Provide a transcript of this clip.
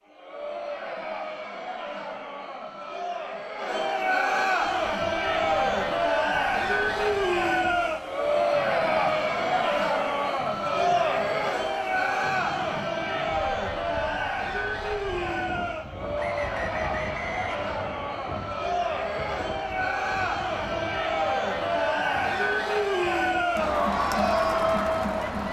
(no speech)